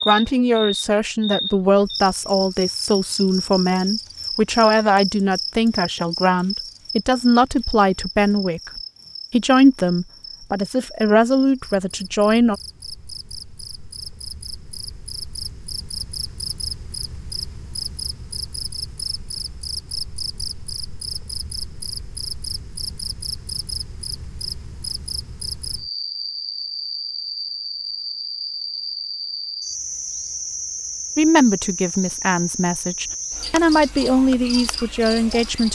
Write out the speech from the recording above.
Granting your assertion that the world does all this so soon for man, which however I do not think I shall grant, it does not apply to Benwick. He joined them, but as if irresolute whether to join or remember to give Miss Anne's message, and I might be only the ease with your engagement